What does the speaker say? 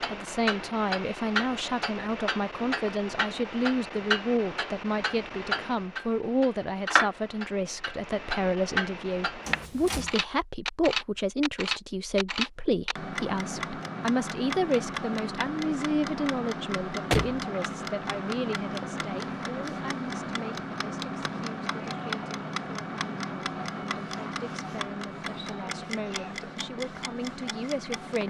At the same time, if I now shut him out of my confidence, I should lose the reward that might yet be to come for all that I had suffered and risked at that perilous interview. "What is the happy book which has interested you so deeply?" he asked. I must either risk the most unreserved acknowledgement of the interests that I really had at stake, or I must make the best excuse for defeating them for a experiment at the last moment. "She will come to you as your friend